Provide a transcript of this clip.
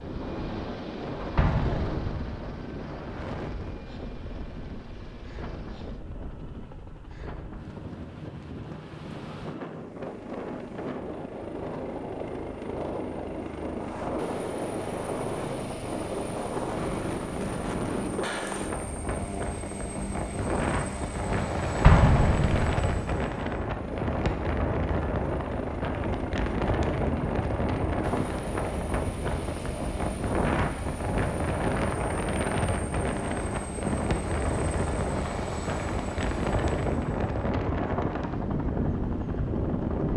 (no speech)